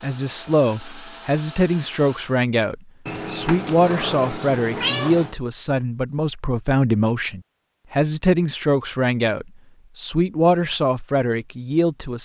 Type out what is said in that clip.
as his slow, hesitating strokes rang out. Sweetwater saw Frederick yield to a sudden but most profound emotion. Hesitating strokes rang out. Sweetwater saw Frederick yield to a